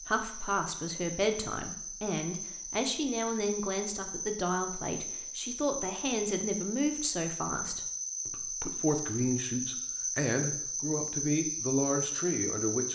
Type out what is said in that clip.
"1:30 was her bedtime, and, as she now and then glanced up at the dial plate, she thought the hands had never moved so fast. "Put forth green shoots, and grew up to be the large tree under which